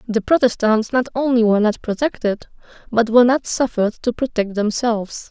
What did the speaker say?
The Protestants not only were not protected, but were not suffered to protect themselves.